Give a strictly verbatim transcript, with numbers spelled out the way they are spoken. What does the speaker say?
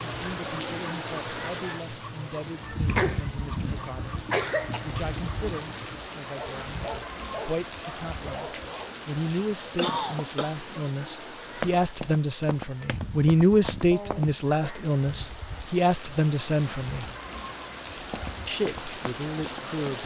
seem to consider himself hardly less indebted to me than to Mister Micawber, which I consider, as I told him, quite a compliment. When he knew his state in this last illness, he asked them to send for me. Ship, with all its queer